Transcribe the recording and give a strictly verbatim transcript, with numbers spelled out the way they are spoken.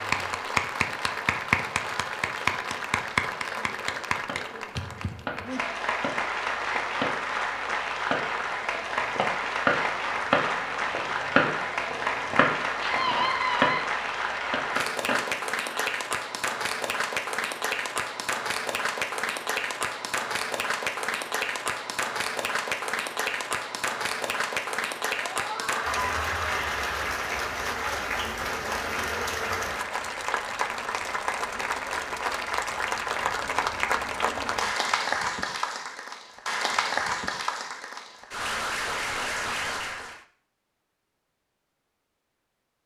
(no speech)